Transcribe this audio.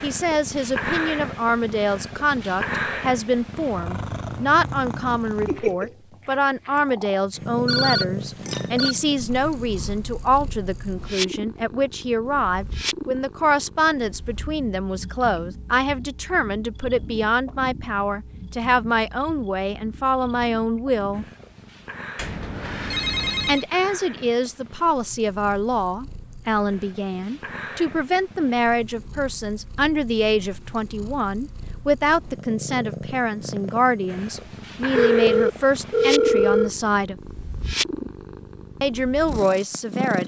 He says his opinion of Armadale's conduct has been formed not on common report, but on Armadale's own letters, and he sees no reason to alter the conclusion at which he arrived when the correspondence between them was closed. I have determined to put it beyond my power to have my own way and follow my own will. And as it is the policy of our law, Allan began, to prevent the marriage of persons under the age of 21 without the consent of parents and guardians, Neelie made her first entry on the side of Major Milroy's severity.